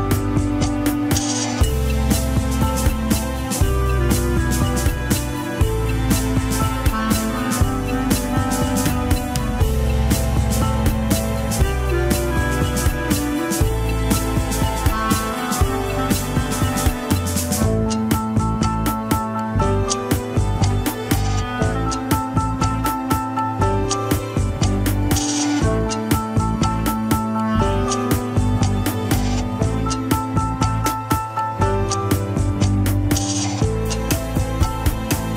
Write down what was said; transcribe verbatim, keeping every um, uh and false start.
(no speech)